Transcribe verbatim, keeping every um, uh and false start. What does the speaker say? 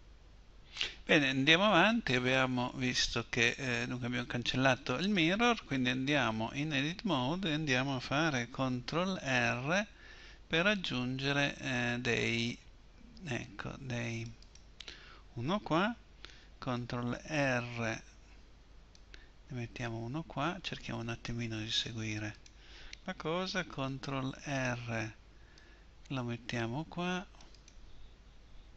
Bene, andiamo avanti, abbiamo visto che eh, dunque abbiamo cancellato il mirror, quindi andiamo in edit mode e andiamo a fare control R per aggiungere eh, dei, ecco, dei, uno qua, control R, ne mettiamo uno qua, cerchiamo un attimino di seguire la cosa, control R, lo mettiamo qua,